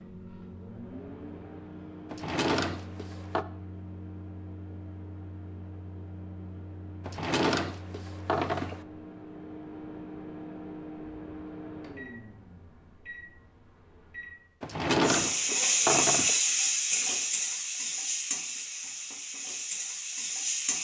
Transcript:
(no speech)